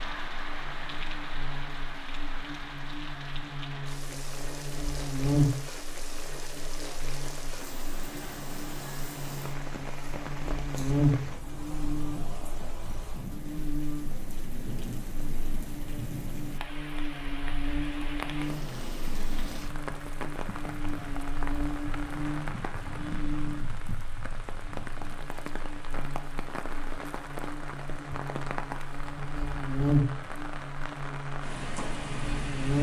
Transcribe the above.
(no speech)